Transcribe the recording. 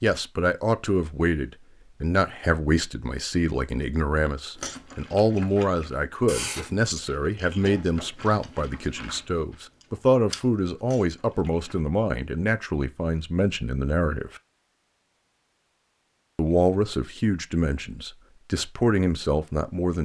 Yes, but I ought to have waited, and not have wasted my seed like an ignoramus, and all the more as I could, if necessary, have made them sprout by the kitchen stoves. The thought of food is always uppermost in the mind, and naturally finds mention in the narrative. The walrus of huge dimensions, disporting himself not more than